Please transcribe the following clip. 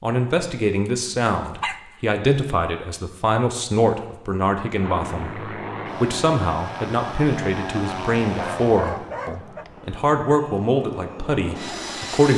On investigating this sound, he identified it as the final snort of Bernard Higginbotham, which somehow had not penetrated to his brain before, and hard work will mold it like putty, according